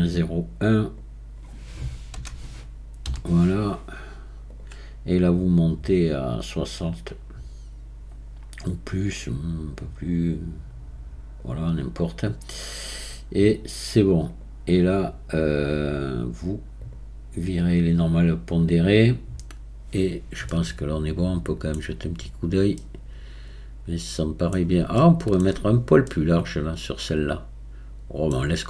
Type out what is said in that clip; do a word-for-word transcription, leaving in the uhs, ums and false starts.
zéro un. Voilà. Et là vous montez à soixante ou plus, un peu plus, voilà, n'importe. Et c'est bon. Et là euh, vous virez les normales pondérées. Et je pense que là on est bon, on peut quand même jeter un petit coup d'œil. Mais ça me paraît bien. Ah, on pourrait mettre un poil plus large là sur celle-là. Oh, ben on laisse comme